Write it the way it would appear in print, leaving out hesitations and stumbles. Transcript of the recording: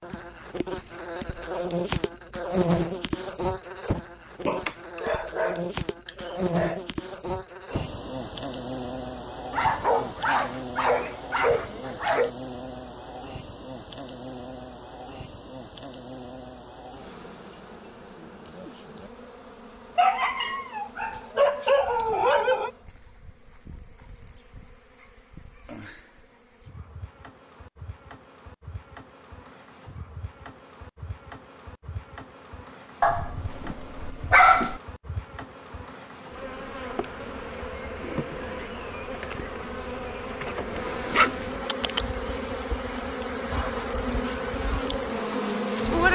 What